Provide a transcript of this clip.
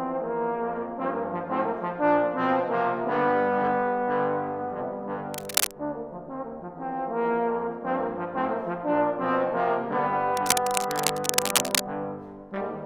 (no speech)